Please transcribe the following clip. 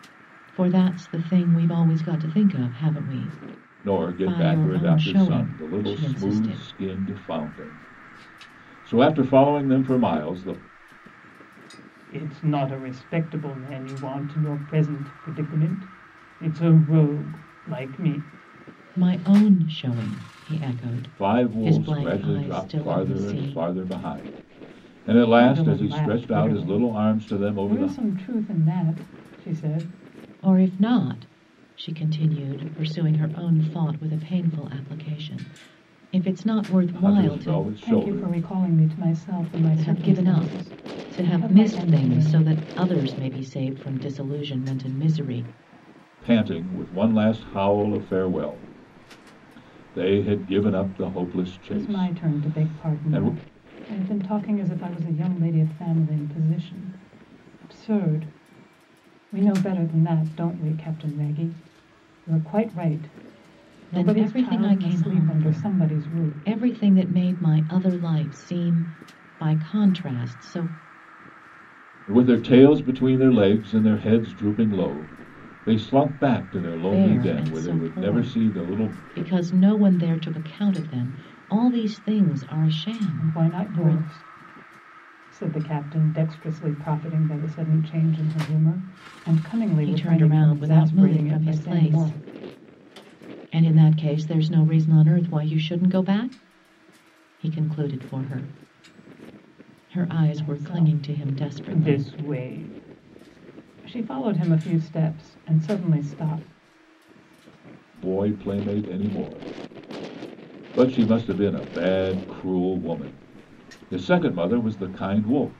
For that's the thing we've always got to think of, haven't we? Nor get back her adopted son, the little smooth-skinned fountain. So after following them for miles, It's not a respectable man you want in your present predicament. It's a rogue like me. My own showing, he echoed. 5 wolves gradually dropped farther and farther behind. And at last, as he stretched out his little arms to them over There's some truth in that, she said. Or if not, she continued, pursuing her own thought with a painful application. If it's not worthwhile to... Thank you for recalling me to myself and my have given up, to have missed things so that others may be saved from disillusionment and misery. Panting with one last howl of farewell. They had given up the hopeless chase. It's my turn to beg pardon. I've been talking as if I was a young lady of family and position. Absurd. We know better than that, don't we, Captain Wragge? You're quite right. Then everything I came home under somebody's roof. Everything that made my other life seem, by contrast, so... With their tails between their legs and their heads drooping low, they slunk back to their lonely den where they would never see the little... Because no one there took account of them. All these things are a sham. And why not yours? Said the captain, dexterously profiting by the sudden change in her humor, and cunningly he turned around without moving from his place. And in that case, there's no reason on earth why you shouldn't go back? He concluded for her. Her eyes were clinging to him desperately. This way. She followed him a few steps and suddenly stopped. Boy playmate anymore. But she must have been a bad, cruel woman. His second mother was the kind wolf,